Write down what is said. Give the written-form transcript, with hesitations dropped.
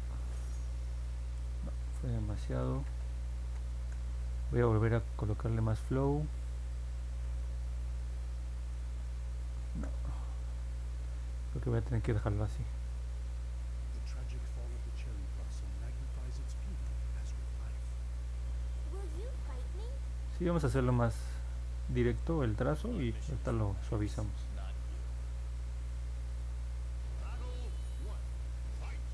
No, fue demasiado. Voy a volver a colocarle más flow. No, creo que voy a tener que dejarlo así. Sí, vamos a hacerlo más directo el trazo y ahorita lo suavizamos.